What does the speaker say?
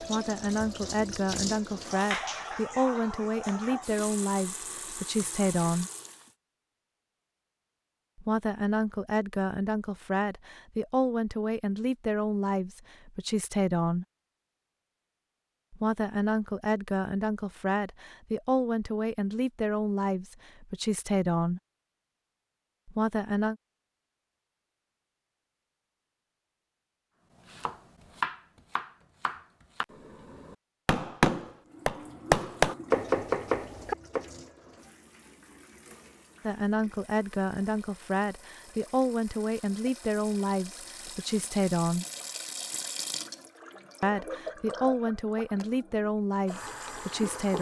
Mother and Uncle Edgar and Uncle Fred, they all went away and lived their own lives, but she stayed on. Mother and Uncle Edgar and Uncle Fred, they all went away and lived their own lives, but she stayed on. Mother and Uncle Edgar and Uncle Fred, they all went away and lived their own lives, but she stayed on. Mother and Uncle Edgar and Uncle Fred, they all went away and lived their own lives, but she stayed on. They all went away and lived their own lives, but she stayed on.